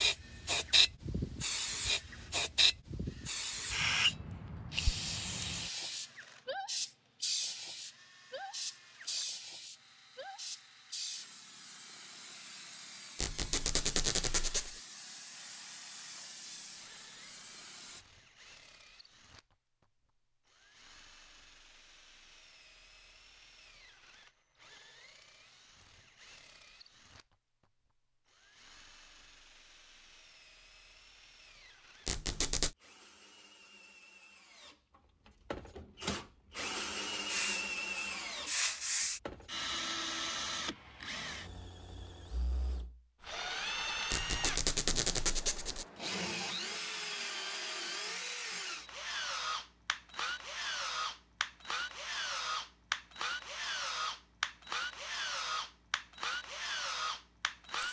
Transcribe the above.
(no speech)